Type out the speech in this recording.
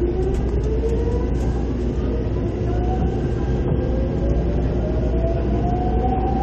(no speech)